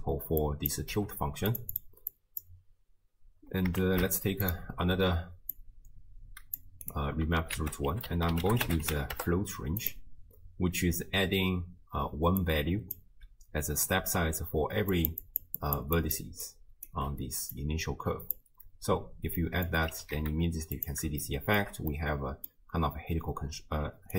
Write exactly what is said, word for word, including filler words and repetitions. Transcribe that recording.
for this tilt function. And uh, let's take uh, another uh, remap through to one, and I'm going to use a float range, which is adding uh, one value as a step size for every uh, vertices on this initial curve. So if you add that, then immediately you can see this effect. We have a kind of helical, uh,